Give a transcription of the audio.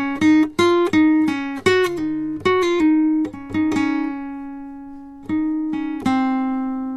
(no speech)